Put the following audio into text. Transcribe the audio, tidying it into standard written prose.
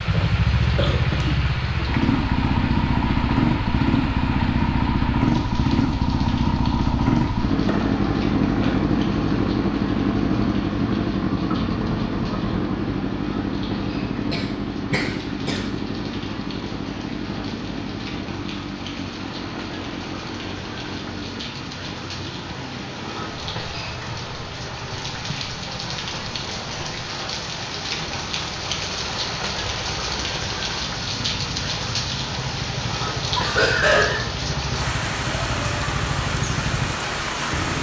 (no speech)